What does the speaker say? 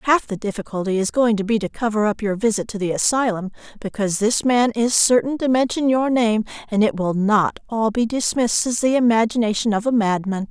Half the difficulty is going to be to cover up your visit to the asylum, because this man is certain to mention your name, and it will not all be dismissed as the imagination of a madman.